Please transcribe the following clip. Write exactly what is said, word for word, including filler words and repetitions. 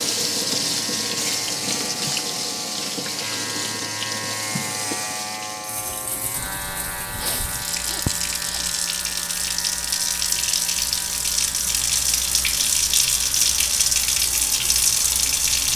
(no speech)